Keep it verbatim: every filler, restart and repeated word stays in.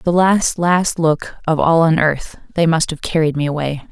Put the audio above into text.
The last, last look of all on earth, they must have carried me away.